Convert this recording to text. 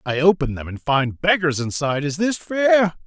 I open them and find beggars inside. Is this fair?